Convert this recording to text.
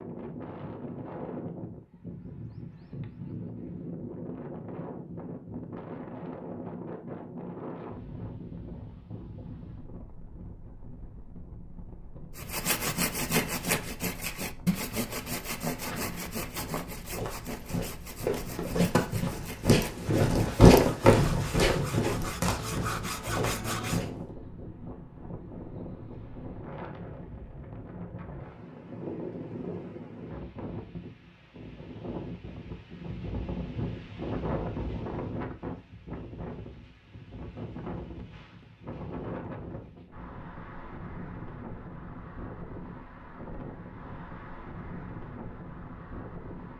(no speech)